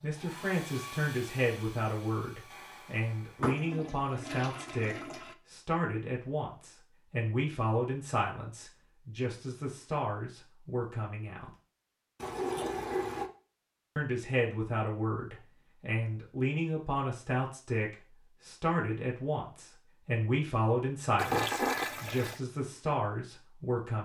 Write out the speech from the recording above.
Mr. Francis turned his head without a word, and, leaning upon a stout stick, started at once, and we followed in silence, just as the stars were coming out. Turned his head without a word, and, leaning upon a stout stick, started at once, and we followed in silence, just as the stars were coming out.